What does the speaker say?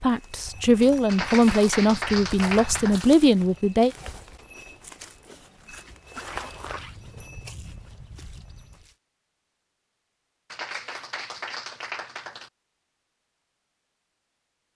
Facts, trivial and commonplace enough to have been lost in oblivion with the day.